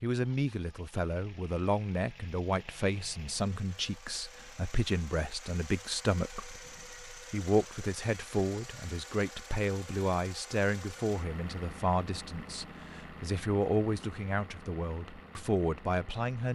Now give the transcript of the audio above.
He was a meagre little fellow, with a long neck and a white face and sunken cheeks, a pigeon breast and a big stomach. He walked with his head forward and his great pale blue eyes staring before him into the far distance, as if he were always looking out of the world, forward by applying her